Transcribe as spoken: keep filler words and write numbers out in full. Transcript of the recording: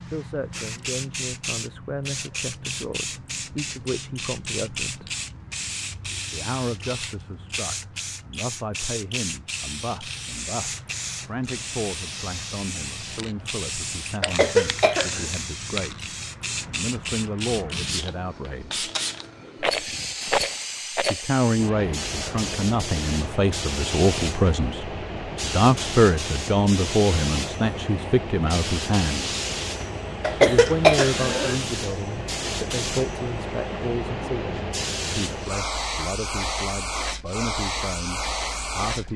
Still searching, the engineer found a square metal chest of drawers, each of which he promptly opened. The hour of justice was struck, and thus I pay him, and thus, and thus. Frantic thought had flashed on him of killing Philip as he sat on the bench which he had disgraced, administering the law which he had outraged. His towering rage had shrunk to nothing in the face of this awful presence. The dark spirit had gone before him and snatched his victim out of his hands. It was when they were about to leave the building that they sought to inspect walls and ceilings. His flesh, blood of his blood, bone of his bone, heart of his